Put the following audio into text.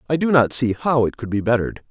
I do not see how it could be bettered.